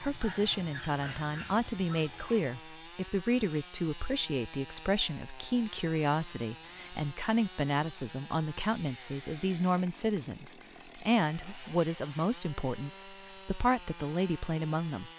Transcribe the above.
Her position in Carantan ought to be made clear, if the reader is to appreciate the expression of keen curiosity and cunning fanaticism on the countenances of these Norman citizens, and, what is of most importance, the part that the lady played among them.